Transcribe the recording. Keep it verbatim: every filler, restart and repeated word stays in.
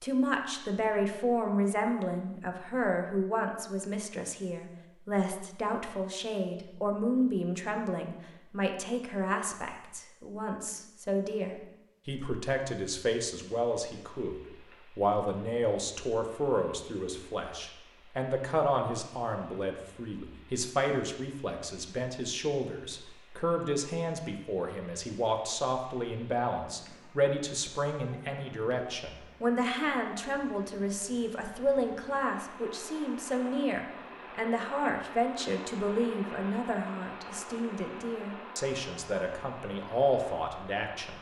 Too much the buried form resembling of her who once was mistress here, lest doubtful shade or moonbeam trembling might take her aspect, once so dear. He protected his face as well as he could, while the nails tore furrows through his flesh, and the cut on his arm bled freely. His fighter's reflexes bent his shoulders, curved his hands before him as he walked softly in balance, ready to spring in any direction. When the hand trembled to receive a thrilling clasp which seemed so near, and the heart ventured to believe another heart esteemed it dear. Sensations that accompany all thought and action.